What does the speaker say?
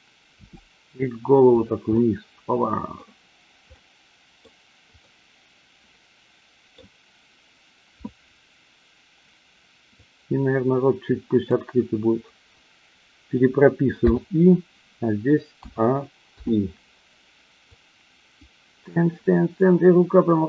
И голову так вниз. Опа. И, наверное, рот чуть пусть открытый будет. Перепрописываем И, а здесь А, И. Стэн, рука прямо